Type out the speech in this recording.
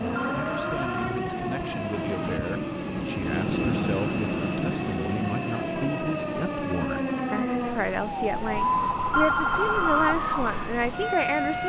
Understanding his connection with the affair, she asked herself if her testimony might not prove his death warrant. This part I'll see at length. We have examined the last one, and I think I understand